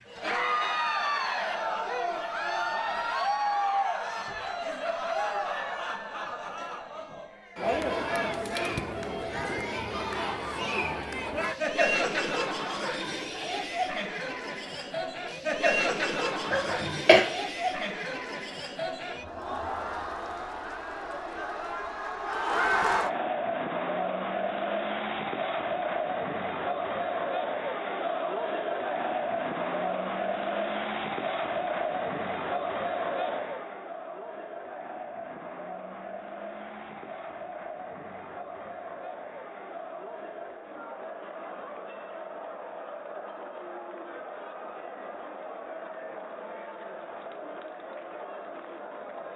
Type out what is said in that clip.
(no speech)